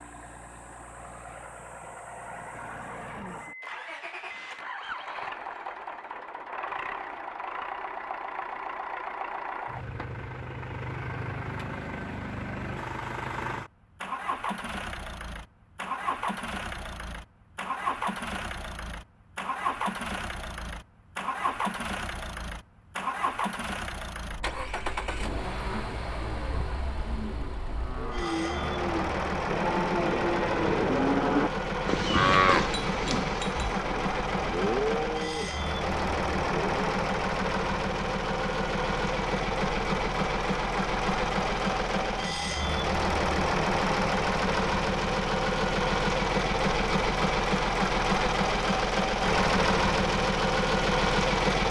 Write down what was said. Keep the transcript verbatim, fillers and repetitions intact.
(no speech)